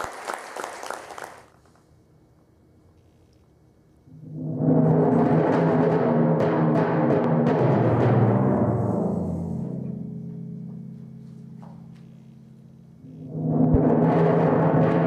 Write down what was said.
(no speech)